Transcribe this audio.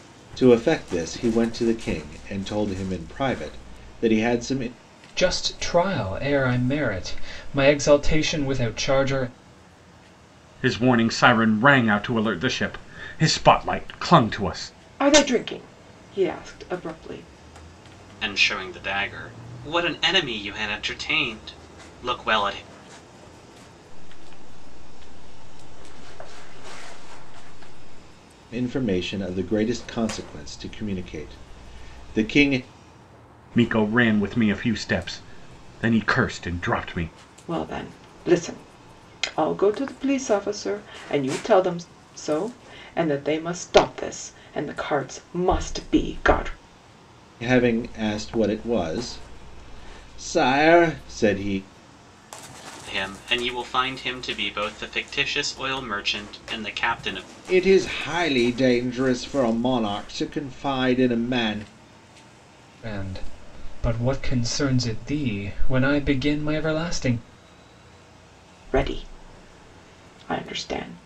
To effect this he went to the king, and told him in private that he had some just trial ere I merit my exaltation without charger. His warning siren rang out to alert the ship. His spotlight clung to us. "Are they drinking?" he asked abruptly. And showing the dagger, "What an enemy you had entertained. Look well at him." Information of the greatest consequence to communicate. The king... Miko ran with me a few steps. Then he cursed and dropped me. "Well then, listen. I'll go to the police officer, and you tell them so, and that they must stop this, and the carts must be got." Having asked what it was, "Sire," said he, "him, and you will find him to be both the fictitious oil merchant and the captain of..." "It is highly dangerous for a monarch to confide in a man." But what concerns it thee when I begin my everlasting..." "Ready. I understand."